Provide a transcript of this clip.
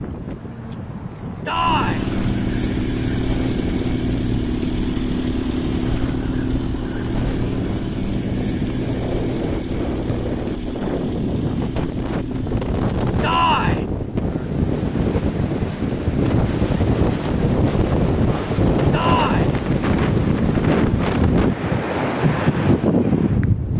Die!